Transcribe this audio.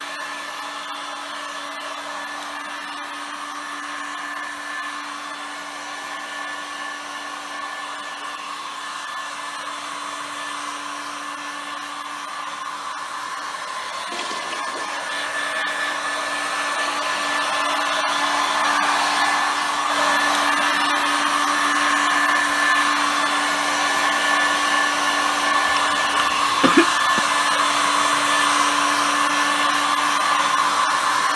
(no speech)